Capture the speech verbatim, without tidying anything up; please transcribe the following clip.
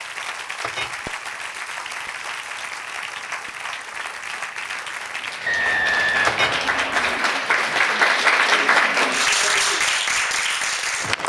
(no speech)